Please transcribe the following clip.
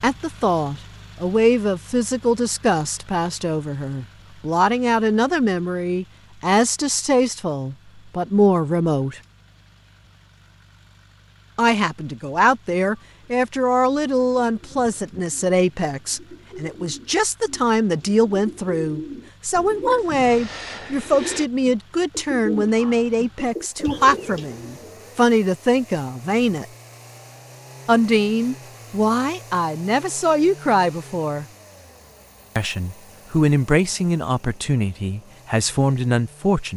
At the thought, a wave of physical disgust passed over her, blotting out another memory as distasteful but more remote. I happened to go out there after our little unpleasantness at Apex, and it was just the time the deal went through. So in one way, your folks did me a good turn when they made Apex too hot for me. Funny to think of, ain't it? Undine, why, I never saw you cry before. Who, in embracing an opportunity, has formed an unfortunate